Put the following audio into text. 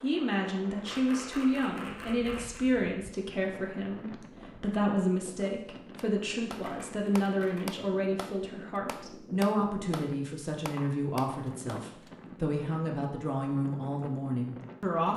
He imagined that she was too young and inexperienced to care for him, but that was a mistake, for the truth was that another image already filled her heart. No opportunity for such an interview offered itself, though he hung about the drawing room all the morning. Her